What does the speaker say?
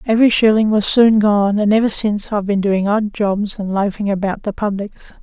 Every shilling was soon gone, and ever since I've been doing odd jobs and loafing about the publics.